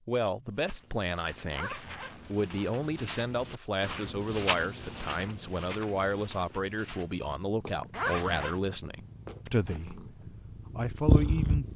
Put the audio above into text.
Well, the best plan, I think, would be only to send out the flashes over the wires at times when other wireless operators will be on the lookout, or rather listening. After thee, I follow even